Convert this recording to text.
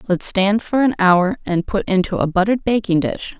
Let's stand for an hour and put into a buttered baking dish.